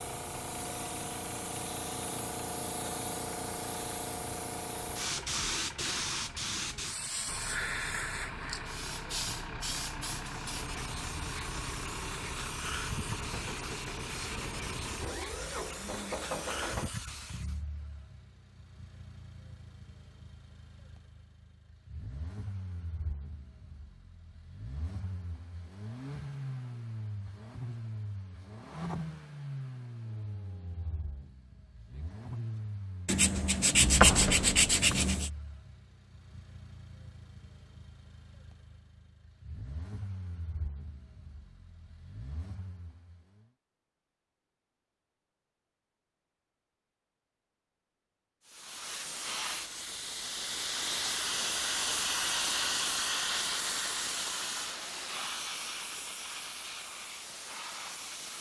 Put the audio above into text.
(no speech)